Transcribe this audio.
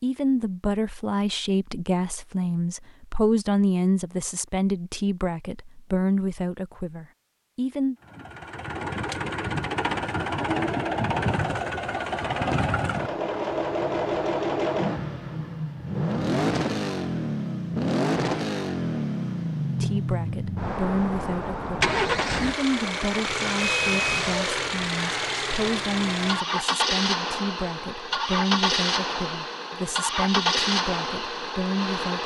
Even the butterfly-shaped gas flames posed on the ends of the suspended T-bracket burned without a quiver. Even T-bracket burned without a quiver. Even the butterfly-shaped gas flames posed on the ends of the suspended T-bracket burned without a quiver. The suspended T-bracket burned without